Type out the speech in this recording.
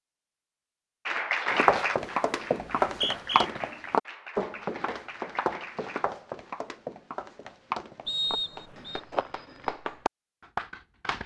(no speech)